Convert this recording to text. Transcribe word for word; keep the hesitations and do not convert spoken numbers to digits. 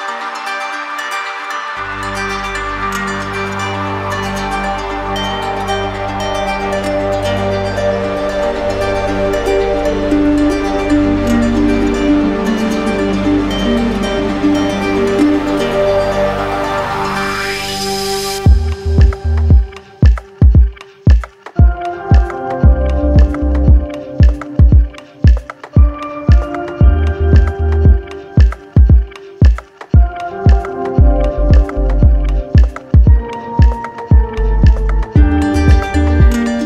(no speech)